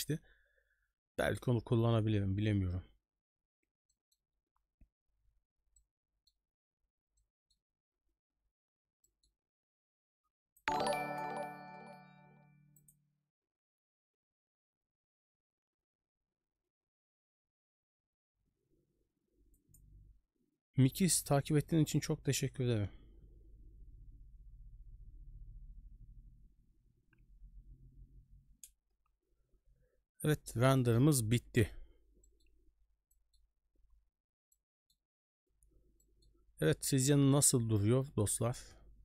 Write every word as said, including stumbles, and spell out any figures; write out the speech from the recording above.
İşte belki onu kullanabilirim, bilemiyorum. Mikis, takip ettiğin için çok teşekkür ederim. Evet, render'ımız bitti. Evet, sizce nasıl duruyor dostlar?